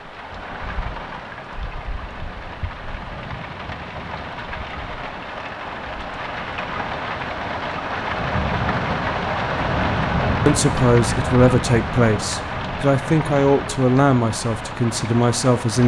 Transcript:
I don't suppose it will ever take place, but I think I ought to allow myself to consider myself as